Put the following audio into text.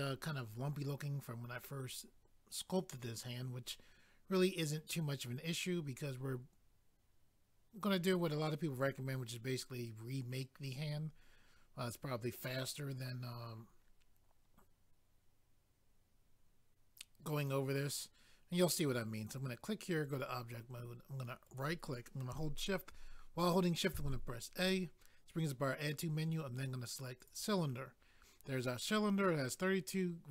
kind of lumpy looking from when I first sculpted this hand, which really isn't too much of an issue because we're going to do what a lot of people recommend, which is basically remake the hand. It's probably faster than going over this, and you'll see what I mean. So I'm going to click here, go to object mode. I'm going to right click. I'm going to hold shift. While holding shift, I'm going to press A. This brings up our add to menu. I'm then going to select cylinder. There's our cylinder. It has 32